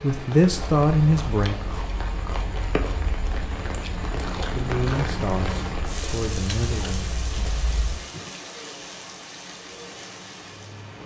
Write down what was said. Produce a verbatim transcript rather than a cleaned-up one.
With this thought in his brain, the moon and stars toward the middle earth.